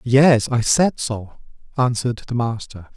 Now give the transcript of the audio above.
"Yes, I said so," answered the master.